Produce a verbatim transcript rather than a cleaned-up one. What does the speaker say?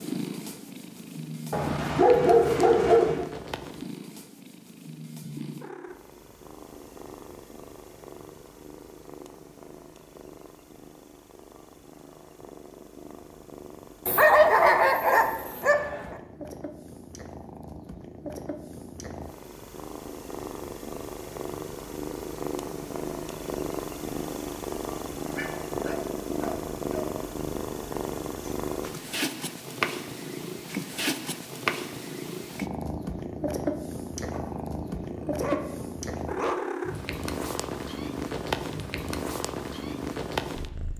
(no speech)